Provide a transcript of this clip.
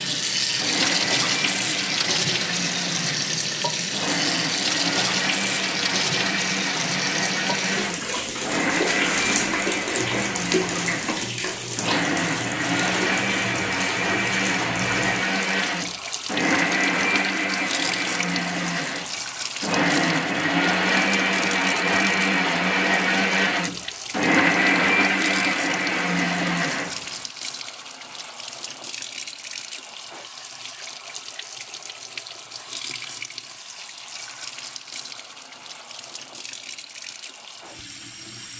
(no speech)